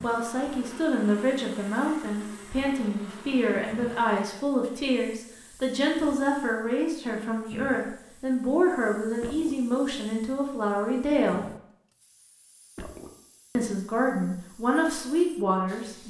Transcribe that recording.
While Psyche stood on the ridge of the mountain, panting with fear and with eyes full of tears, the gentle Zephyr raised her from the earth and bore her with an easy motion into a flowery dale. This garden, one of sweet waters,